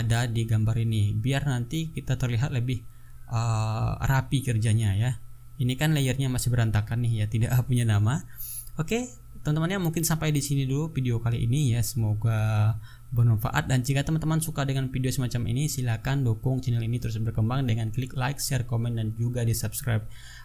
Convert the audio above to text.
ada di gambar ini biar nanti kita terlihat lebih rapi kerjanya ya. Ini kan layernya masih berantakan nih ya, tidak punya nama. Oke, teman-teman ya, mungkin sampai di sini dulu video kali ini ya. Semoga bermanfaat, dan jika teman-teman suka dengan video semacam ini, silakan dukung channel ini terus berkembang dengan klik like, share, komen, dan juga di subscribe.